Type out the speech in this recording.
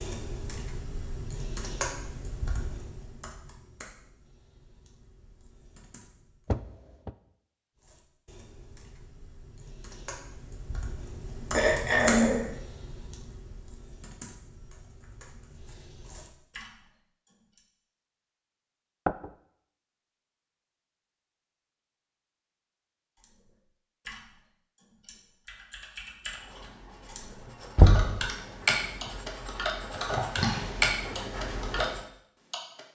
(no speech)